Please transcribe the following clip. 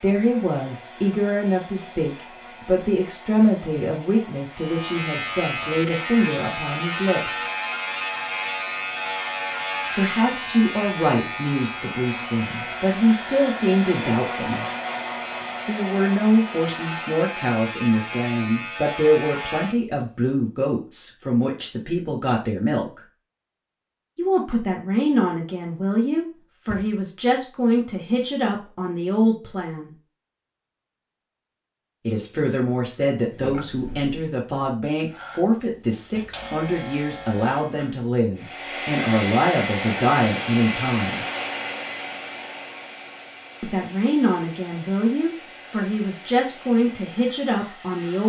There he was, eager enough to speak, but the extremity of weakness to which he had sunk laid a finger upon his lips. "Perhaps you are right," mused the Blueskin, but he still seemed to doubt them. There were no horses nor cows in this land, but there were plenty of blue goats from which the people got their milk. "You won't put that rein on again, will you?" For he was just going to hitch it up on the old plan. It is furthermore said that those who enter the Fog Bank forfeit the 600 years allowed them to live, and are liable to die at any time. "Put that rein on again, will you?" For he was just going to hitch it up on the old